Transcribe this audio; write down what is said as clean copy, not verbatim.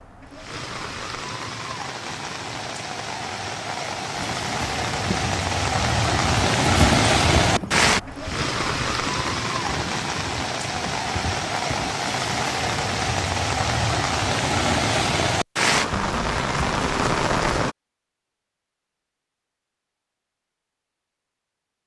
(no speech)